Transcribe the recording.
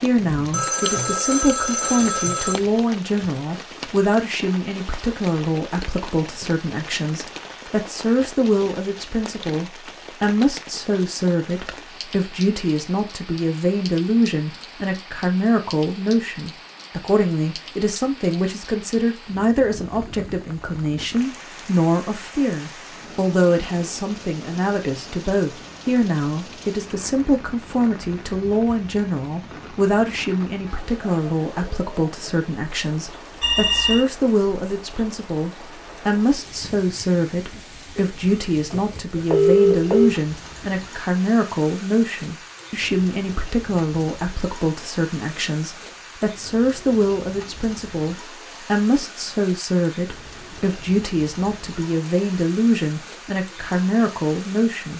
Here now, it is the simple conformity to law in general, without assuming any particular law applicable to certain actions, that serves the will as its principle, and must so serve it, if duty is not to be a vain delusion and a chimerical notion. Accordingly, it is something which is considered neither as an object of inclination nor of fear, although it has something analogous to both. Here now, it is the simple conformity to law in general, without assuming any particular law applicable to certain actions, that serves the will as its principle, and must so serve it, if duty is not to be a vain delusion and a chimerical notion, assuming any particular law applicable to certain actions, that serves the will as its principle, and must so serve it, if duty is not to be a vain delusion and a chimerical notion.